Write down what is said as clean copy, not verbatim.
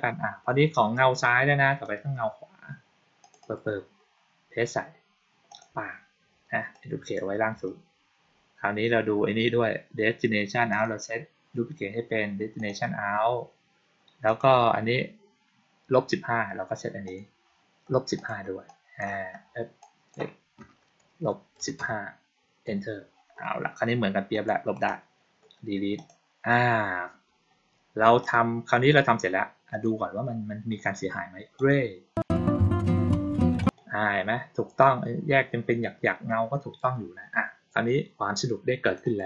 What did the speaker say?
กันพอดีของเงาซ้ายได้นะต่อไปข้างเงาขวาเปิดเพสใส่ปากduplicate ไว้ล่างสุดคราวนี้เราดูไอ้นี้ด้วย destination out เรา set duplicate ให้เป็น destination out แล้วก็อันนี้-15เราก็เซตอันนี้-15ด้วย-15 enter เอาละคราวนี้เหมือนกันเปรียบแล้วลบได้ delete เราทำคราวนี้เราทำเสร็จแล้วดูก่อนว่ามันมีการเสียหายไหมเห็นไหมถูกต้องแยกเป็นหยักเงาก็ถูกต้องอยู่นะคราวนี้ความสนุกได้เกิดขึ้นแล้ว